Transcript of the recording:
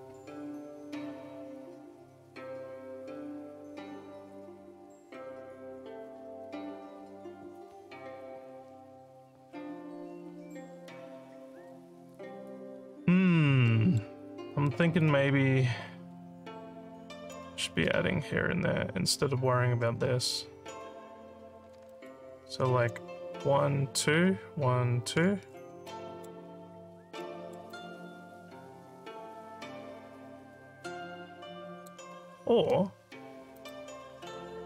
I'm thinking maybe should be adding here and there instead of worrying about this. So like 1, 2, 1, 2. Or